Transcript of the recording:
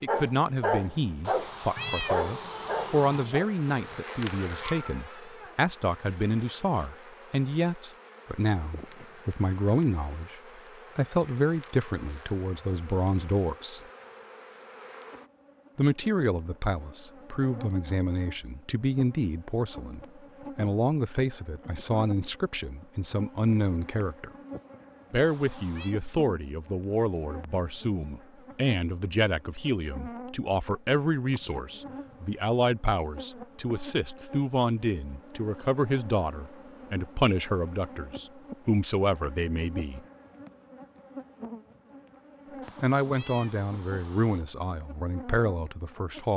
It could not have been he, thought Carthoris, for on the very night that Fulvia was taken, Astok had been in Dusar, and yet... But now, with my growing knowledge, I felt very differently towards those bronze doors. The material of the palace proved on examination to be indeed porcelain, and along the face of it I saw an inscription in some unknown character. Bear with you the authority of the warlord of Barsoom and of the Jeddak of Helium to offer every resource of the allied powers to assist Thuvon Din to recover his daughter and to punish her abductors, whomsoever they may be. And I went on down a very ruinous aisle running parallel to the first hall